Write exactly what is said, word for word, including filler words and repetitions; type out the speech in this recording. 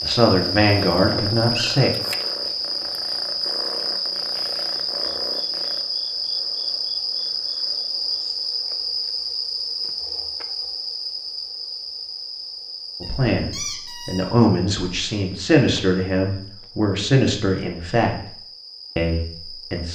The southern vanguard is not safe. Plan, and the omens which seemed sinister to him were sinister in fact. A